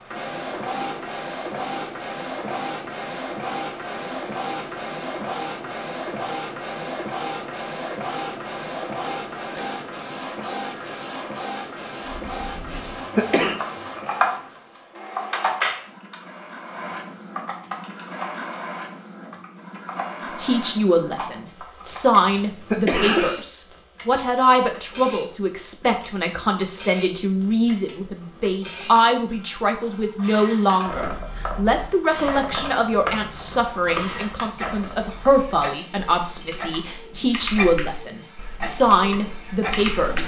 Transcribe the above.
Teach you a lesson. Sign the papers. What had I but trouble to expect when I condescended to reason with a babe? I will be trifled with no longer. Let the recollection of your aunt's sufferings in consequence of her folly and obstinacy teach you a lesson. Sign the papers.